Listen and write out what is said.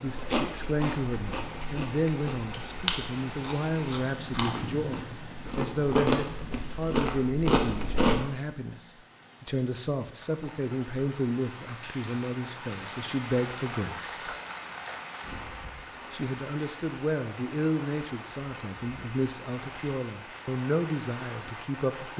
she exclaimed to her mother, and then went on to speak of him with a wild rhapsody of joy, as though there had hardly been any change in her happiness. She turned a soft, supplicating, painful look up to her mother's face as she begged for grace. She had understood well the ill-natured sarcasm of Miss Altifiorla, though no desire to keep up the